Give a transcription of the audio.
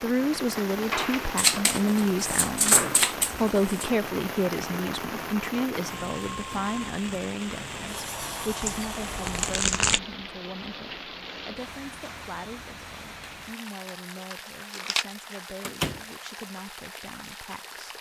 Therese was a little too patent and amused Alan, although he carefully hid his amusement, and treated Isabel with the fine, unvarying deference which his mother had ingrained in him for womanhood, a deference that flattered Isabel, even while it annoyed her with the sense of a barrier which she could not break down or pass.